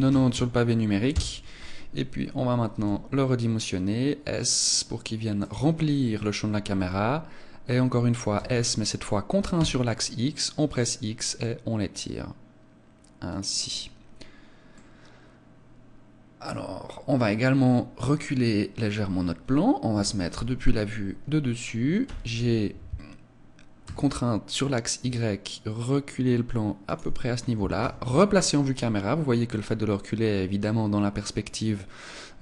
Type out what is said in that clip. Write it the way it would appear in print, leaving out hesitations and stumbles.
90 sur le pavé numérique. Et puis on va maintenant le redimensionner, S, pour qu'il vienne remplir le champ de la caméra. Et encore une fois S, mais cette fois contraint sur l'axe X, on presse X et on l'étire. Ainsi. Alors, on va également reculer légèrement notre plan. On va se mettre depuis la vue de dessus. J'ai contrainte sur l'axe Y, reculer le plan à peu près à ce niveau-là. Replacer en vue caméra. Vous voyez que le fait de le reculer est évidemment dans la perspective